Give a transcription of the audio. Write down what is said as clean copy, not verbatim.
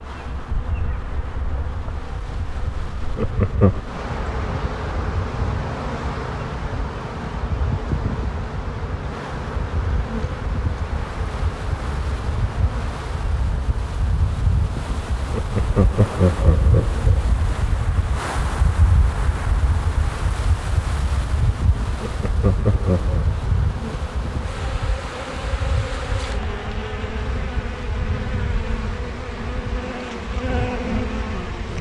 (no speech)